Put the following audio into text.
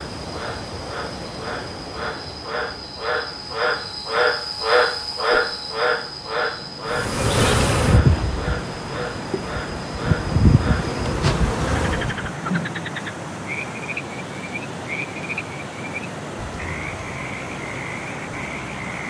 (no speech)